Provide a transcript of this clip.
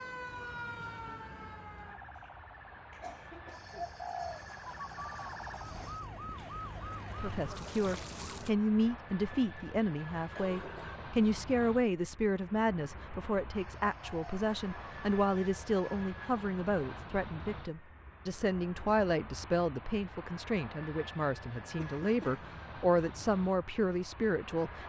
Profess to cure. Can you meet and defeat the enemy halfway? Can you scare away the spirit of madness before it takes actual possession, and while it is still only hovering about its threatened victim? Descending twilight dispelled the painful constraint under which Marston had seemed to labor, or that some more purely spiritual